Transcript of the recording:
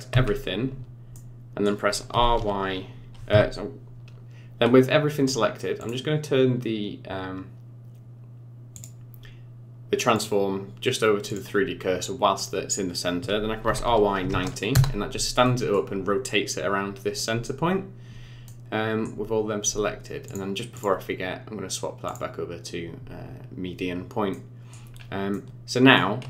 everything, and then press RY. Then with everything selected, I'm just going to turn the transform just over to the 3D cursor whilst it's in the center. Then I can press RY 90, and that just stands it up and rotates it around this center point with all of them selected. And then just before I forget, I'm going to swap that back over to median point. So now